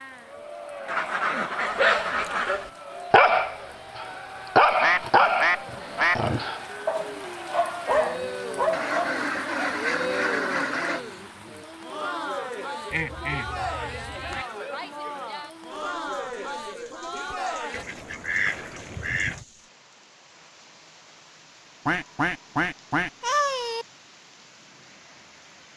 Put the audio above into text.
Quack, quack, quack, quack.